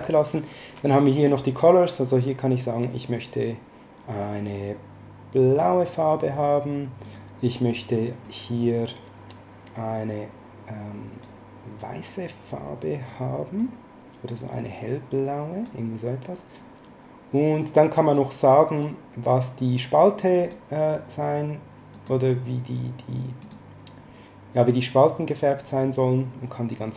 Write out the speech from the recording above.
lassen. Dann haben wir hier noch die Colors, also hier kann ich sagen, ich möchte eine blaue Farbe haben, ich möchte hier eine weiße Farbe haben oder so eine hellblaue, irgendwie so etwas. Und dann kann man noch sagen, was die Spalte sein oder wie die Spalten gefärbt sein sollen und kann die ganz